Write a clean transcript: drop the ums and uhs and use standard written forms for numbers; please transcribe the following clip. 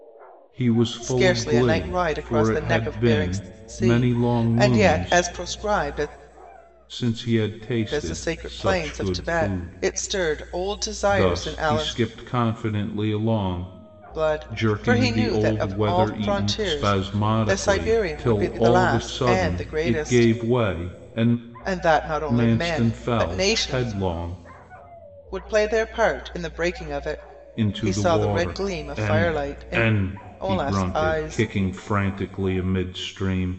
He was full scarcely of a night ride across the neck of Bering Sea, many long moons, and yet, as proscribed since he had tasted as the sacred plains of Tibet, food. It stirred old desires in Alan. He skipped confidently along, for he knew that of all frontiers, the Siberian would be the last and the greatest, it gave way, and that not only men, but nations would play their part in the breaking of it. He saw the red gleam of firelight in Olaf's eyes, kicking frantically amidstream.